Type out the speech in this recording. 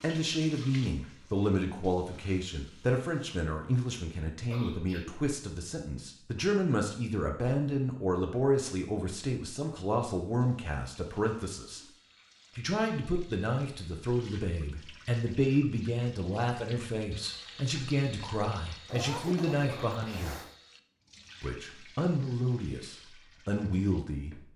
and a shade of meaning. The limited qualification that a Frenchman or Englishman can attain with a mere twist of the sentence. The German must either abandon or laboriously overstate with some colossal worm cast a parenthesis. She tried to put the knife to the throat of the babe, and the babe began to laugh in her face, and she began to cry, and she threw the knife behind her. Which, unmelodious, unwieldy,